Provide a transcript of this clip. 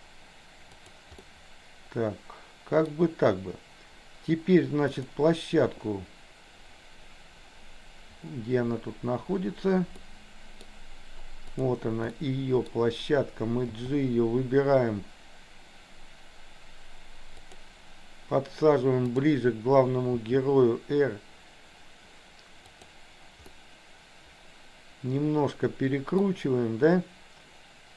Так, как бы так бы. Теперь, значит, площадку, где она тут находится. Вот она, ее площадка. Мы G ее выбираем. Подсаживаем ближе к главному герою R. Немножко перекручиваем, да?